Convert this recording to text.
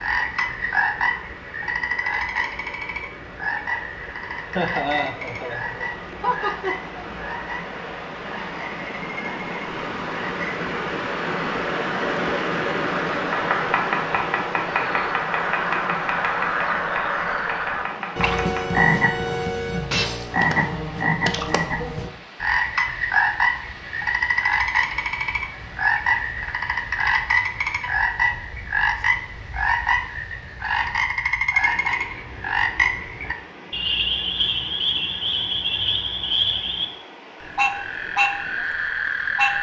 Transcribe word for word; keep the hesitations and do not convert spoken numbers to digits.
(no speech)